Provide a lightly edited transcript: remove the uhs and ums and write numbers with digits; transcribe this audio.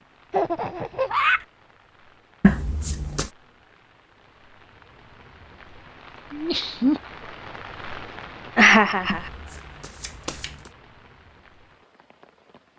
(no speech)